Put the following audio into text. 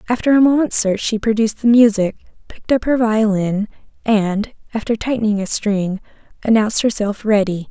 After a moment's search, she produced the music, picked up her violin, and, after tightening a string, announced herself ready.